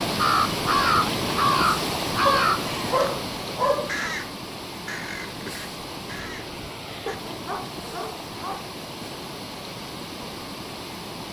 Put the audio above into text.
(no speech)